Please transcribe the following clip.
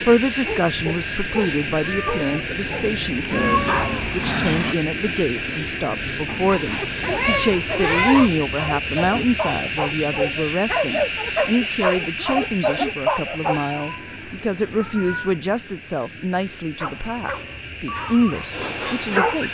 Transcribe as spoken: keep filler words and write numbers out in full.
Further discussion was precluded by the appearance of a station carriage, which turned in at the gate and stopped before them. He chased Fidilini over half the mountainside while the others were resting, and he carried the chafing dish for a couple of miles because it refused to adjust itself nicely to the path. Speaks English, which is a great